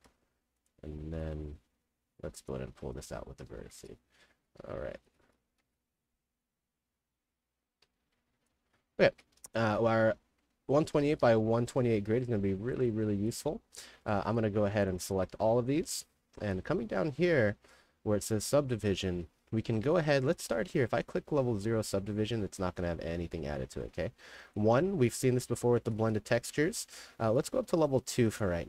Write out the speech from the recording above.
And then let's go ahead and pull this out with the vertice. All right. Okay. Our 128 by 128 grid is going to be really, really useful. I'm going to go ahead and select all of these. And coming down here where it says subdivision, we can go ahead, let's start here. If I click level 0 subdivision, it's not going to have anything added to it, okay? 1, we've seen this before with the blended textures. Let's go up to level 2 for right